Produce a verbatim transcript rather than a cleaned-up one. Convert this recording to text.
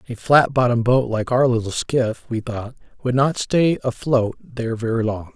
A flat-bottomed boat like our little skiff, we thought, would not stay afloat there very long.